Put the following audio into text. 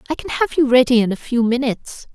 I can have you ready in a few minutes.